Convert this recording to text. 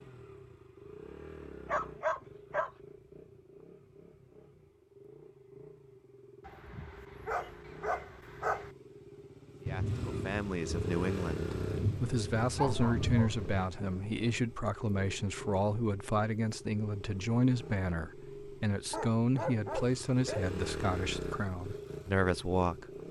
Theatrical families of New England. With his vassals and retainers about him, he issued proclamations for all who would fight against England to join his banner, and at Scone he had placed on his head the Scottish crown. Nervous walk.